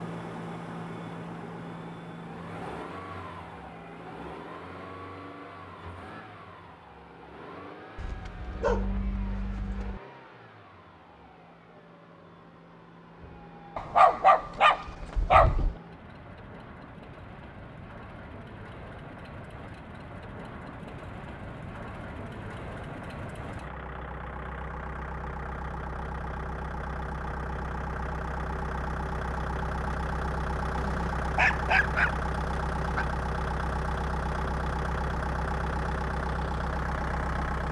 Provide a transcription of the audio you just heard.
(no speech)